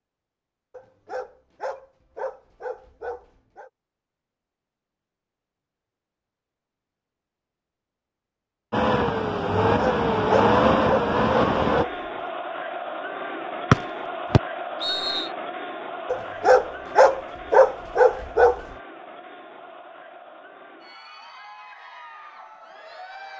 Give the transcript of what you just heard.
(no speech)